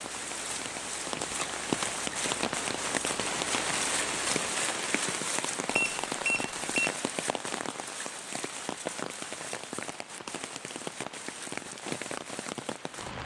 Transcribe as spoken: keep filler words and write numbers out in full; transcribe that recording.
(no speech)